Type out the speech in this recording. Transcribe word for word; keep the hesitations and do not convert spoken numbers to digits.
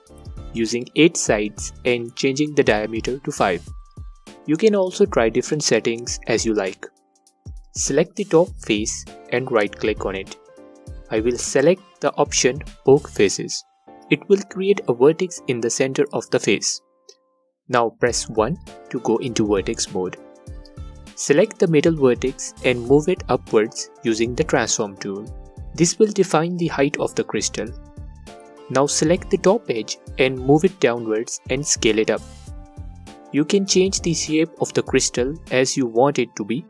using eight sides and changing the diameter to five. You can also try different settings as you like. Select the top face and right click on it. I will select the option Poke Faces. It will create a vertex in the center of the face. Now press one to go into vertex mode. Select the middle vertex and move it upwards using the transform tool. This will define the height of the crystal. Now select the top edge and move it downwards and scale it up. You can change the shape of the crystal as you want it to be